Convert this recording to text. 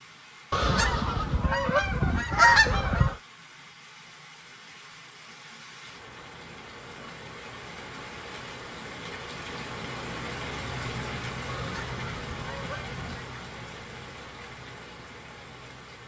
(no speech)